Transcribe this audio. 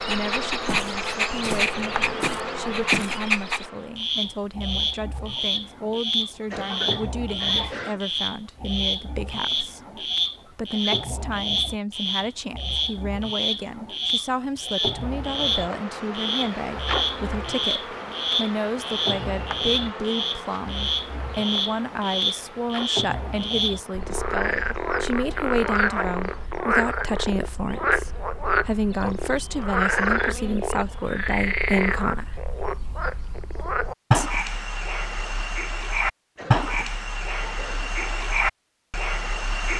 Whenever she caught him slipping away from the path, she whipped him unmercifully and told him what dreadful things old Mr. Darnay would do to him if he ever found him near the big house. But the next time Samson had a chance, he ran away again. She saw him slip a $20 bill into her handbag with her ticket. My nose looked like a big blue plum, and one eye was swollen shut and hideously discolored. She made her way down to Rome without touching at Florence, having gone first to Venice and then proceeding southward by Ancona.